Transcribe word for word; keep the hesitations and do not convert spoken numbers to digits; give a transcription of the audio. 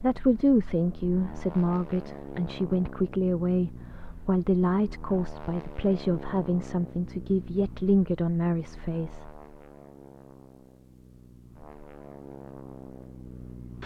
"That will do, thank you," said Margaret, and she went quickly away, while delight caused by the pleasure of having something to give yet lingered on Mary's face.